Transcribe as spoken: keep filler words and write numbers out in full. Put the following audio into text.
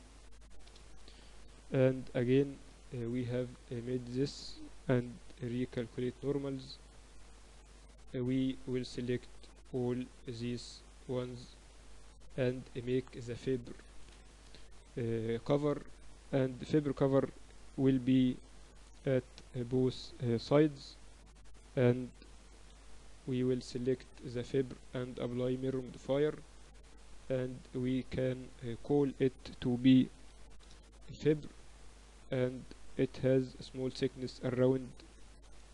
and again uh, we have uh, made this and recalculate normals. Uh, we will select all these ones and uh, make the fiber uh, cover, and the fiber cover will be at uh, both uh, sides, and we will select the fiber and apply mirror modifier, and we can uh, call it to be fiber, and it has a small thickness around